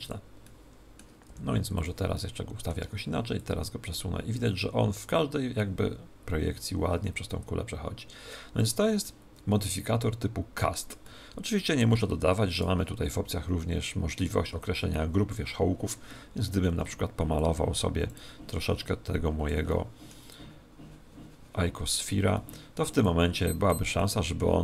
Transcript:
No więc może teraz jeszcze go ustawię jakoś inaczej, teraz go przesunę i widać, że on w każdej jakby projekcji ładnie przez tą kulę przechodzi. No więc to jest modyfikator typu cast. Oczywiście nie muszę dodawać, że mamy tutaj w opcjach również możliwość określenia grup wierzchołków, więc gdybym na przykład pomalował sobie troszeczkę tego mojego Icosfera, to w tym momencie byłaby szansa, żeby on